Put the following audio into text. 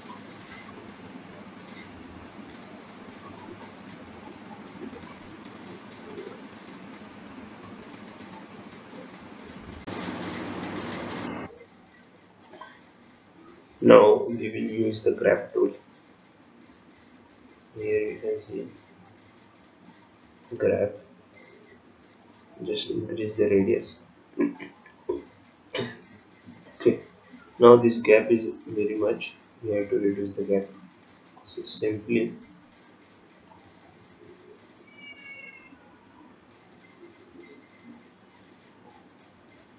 Now we will use the grab tool. Here you can see grab, just increase the radius. Okay, now this gap is very much, we have to reduce the gap. So simply